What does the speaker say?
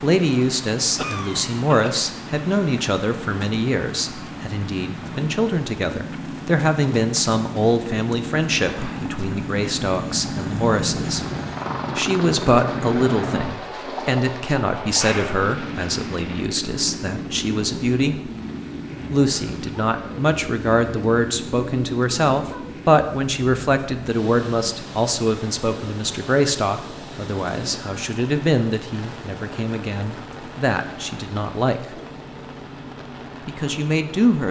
Lady Eustace and Lucy Morris had known each other for many years, had indeed been children together, there having been some old family friendship between the Greystocks and the Morrises. She was but a little thing, and it cannot be said of her, as of Lady Eustace, that she was a beauty. Lucy did not much regard the word spoken to herself, but when she reflected that a word must also have been spoken to Mr. Greystock, otherwise how should it have been that he never came again, that she did not like. "Because you may do her